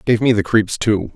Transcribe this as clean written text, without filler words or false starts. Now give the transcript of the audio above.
Gave me the creeps too.